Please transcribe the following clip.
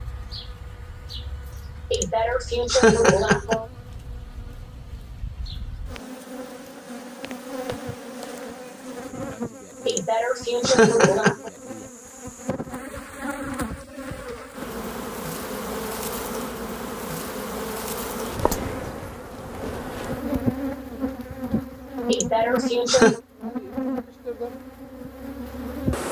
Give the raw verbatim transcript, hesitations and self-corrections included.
A better future for Blackboard. A better future for Blackboard. A better future.